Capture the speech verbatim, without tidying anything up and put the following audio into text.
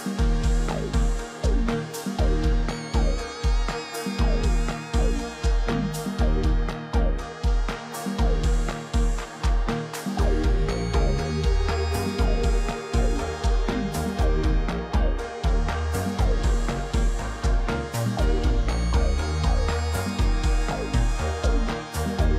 (no speech)